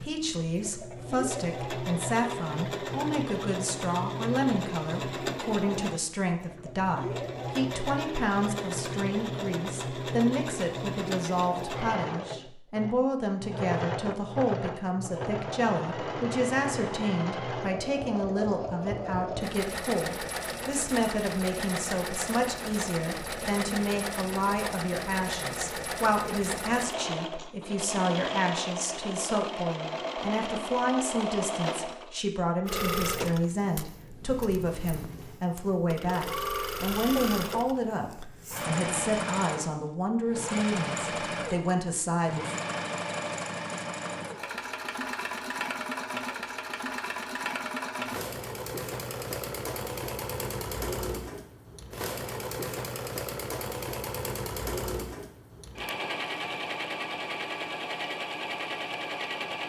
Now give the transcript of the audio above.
Peach leaves, fustic, and saffron all make a good straw or lemon color according to the strength of the dye. Heat 20 pounds of string grease, then mix it with the dissolved potash and boil them together till the whole becomes a thick jelly, which is ascertained by taking a little of it out to get cool. This method of making soap is much easier than to make a lye of your ashes, while it is as cheap if you sell your ashes to the soap boiler. And after flying some distance, she brought him to his journey's end, took leave of him, and flew away back. And when they had hauled it up and had set eyes on the wondrous maidens, they went aside with